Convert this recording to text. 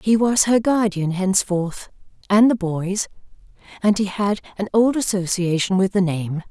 He was her guardian henceforth, and the boy's, and he had an old association with the name.